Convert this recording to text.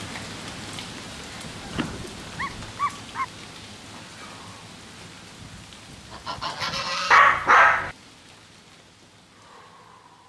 (no speech)